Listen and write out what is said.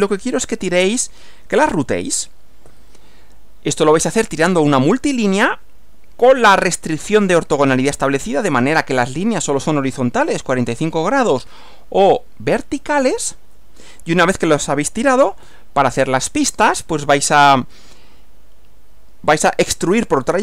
lo que quiero es que tiréis, que las rutéis. Esto lo vais a hacer tirando una multilínea con la restricción de ortogonalidad establecida, de manera que las líneas solo son horizontales, 45 grados, o verticales. Y una vez que los habéis tirado, para hacer las pistas, pues vais a extruir por